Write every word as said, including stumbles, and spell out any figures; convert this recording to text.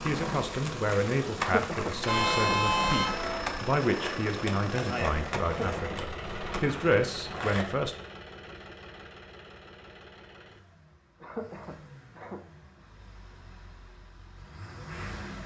He is accustomed to wear a naval cap with a semicircular peak, by which he has been identified throughout Africa. His dress, when first